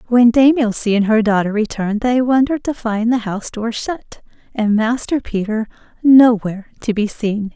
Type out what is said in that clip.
When Dame Ilse and her daughter returned, they wondered to find the house door shut, and Master Peter nowhere to be seen.